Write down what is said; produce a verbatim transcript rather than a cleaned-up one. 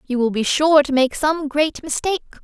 you will be sure to make some great mistake.